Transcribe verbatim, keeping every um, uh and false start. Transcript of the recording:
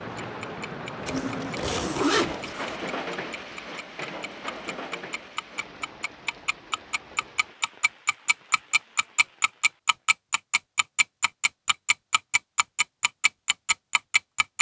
(no speech)